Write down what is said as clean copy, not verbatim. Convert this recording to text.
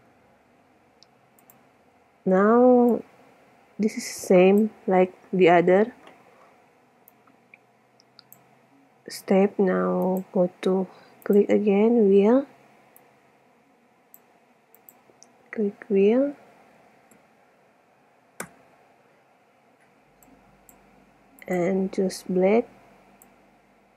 Now this is same like the other step. Now go to click again wheel, click wheel, and choose black,